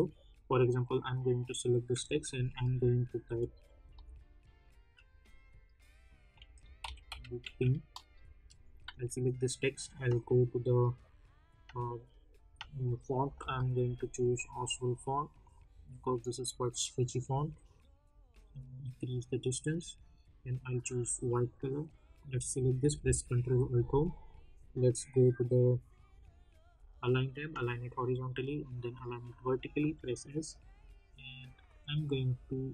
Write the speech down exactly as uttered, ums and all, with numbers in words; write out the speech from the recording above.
For example, I'm going to select this text and I'm going to type booking. I'll select this text. I'll go to the uh, font. I'm going to choose Oswald font because this is quite stretchy font. Increase the distance and I'll choose white color. Let's select this, press Control Alt. Let's go to the align tab, align it horizontally and then align it vertically, press S, and I'm going to